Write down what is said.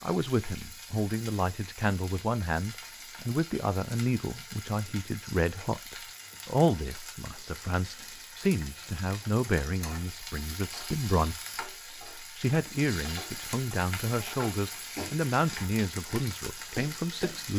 I was with him, holding the lighted candle with one hand, and with the other a needle which I heated red hot. All this, Master Franz, seemed to have no bearing on the springs of Spinbronn. She had earrings which hung down to her shoulders, and the mountaineers of Hunsrück came from 6